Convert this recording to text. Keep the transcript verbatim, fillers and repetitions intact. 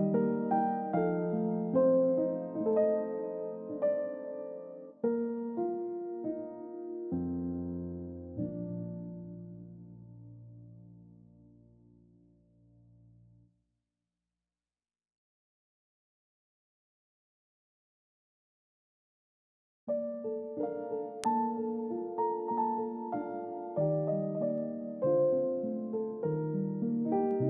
(no speech)